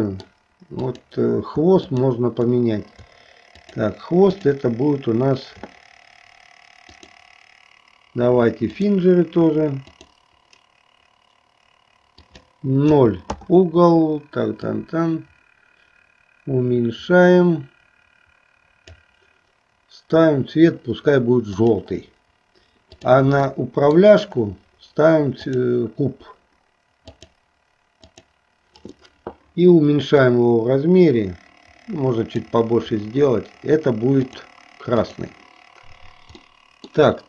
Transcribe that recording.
Вот хвост можно поменять. Так, хвост это будет у нас... Давайте финджеры тоже. 0. Угол. Так, там. Уменьшаем. Ставим цвет, пускай будет желтый. А на управляшку ставим куб. И уменьшаем его в размере. Можно чуть побольше сделать. Это будет красный. Так,